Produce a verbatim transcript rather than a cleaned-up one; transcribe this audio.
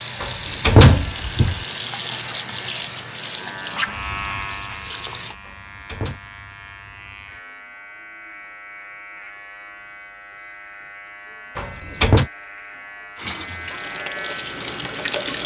(no speech)